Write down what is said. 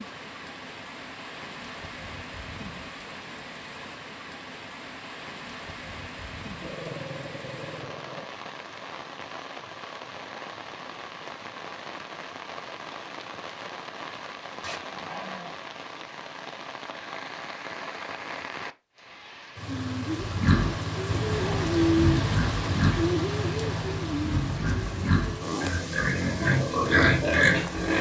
(no speech)